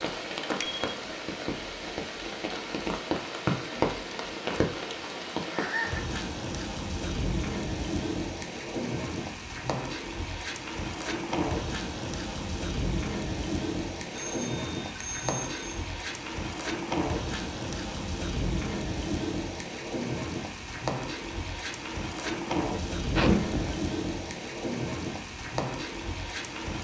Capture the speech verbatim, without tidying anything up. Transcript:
(no speech)